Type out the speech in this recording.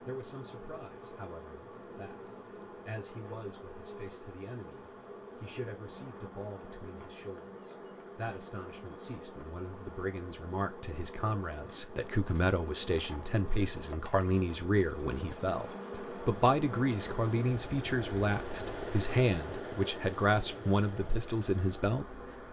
There was some surprise, however, that, as he was with his face to the enemy, he should have received a ball between his shoulders. That astonishment ceased when one of the brigands remarked to his comrades that Cucumetto was stationed 10 paces in Carlini's rear when he fell. But by degrees Carlini's features relaxed. His hand, which had grasped one of the pistols in his belt,